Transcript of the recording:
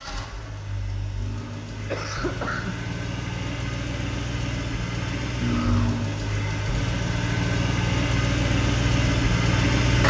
(no speech)